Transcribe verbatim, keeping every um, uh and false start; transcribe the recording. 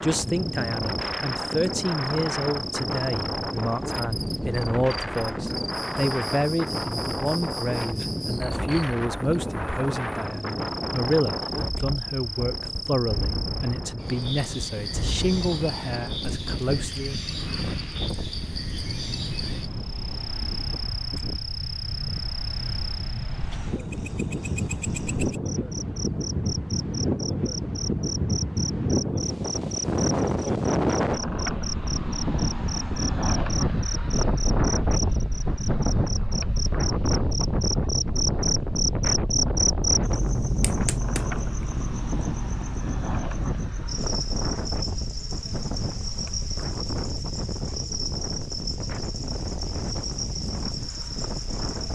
Just think, Diana, I'm thirteen years old today, remarked Anne in an awed voice. They were buried in one grave, and their funeral was most imposing, Diana. Marilla had done her work thoroughly, and it had been necessary to shingle the hair as closely as